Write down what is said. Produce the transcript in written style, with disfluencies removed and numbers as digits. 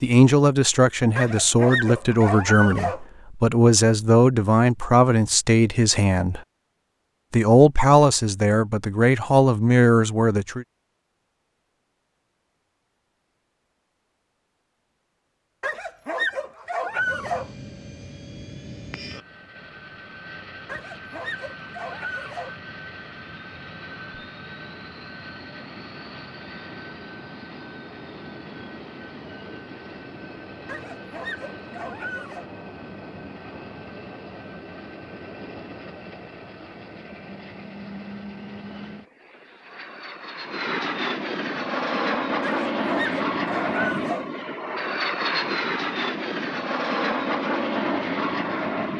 The angel of destruction had the sword lifted over Germany, but it was as though divine providence stayed his hand. The old palace is there, but the great hall of mirrors where the true